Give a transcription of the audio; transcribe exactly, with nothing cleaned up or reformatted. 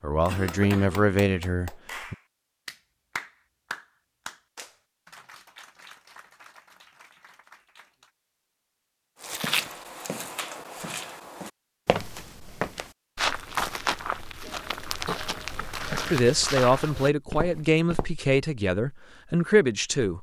or while her dream ever evaded her. After this, they often played a quiet game of piquet together, and cribbage too.